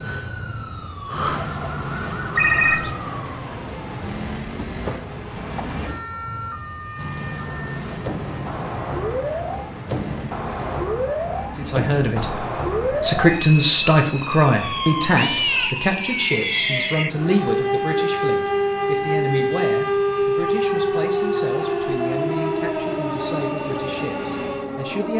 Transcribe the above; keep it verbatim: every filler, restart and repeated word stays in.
Since I heard of it. Sir Crichton's stifled cry. We tack the captured ships must run to leeward of the British fleet. If the enemy wear, the British must place themselves between the enemy and captured and disabled British ships. And should the